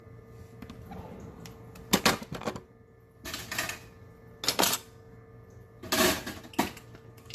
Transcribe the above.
(no speech)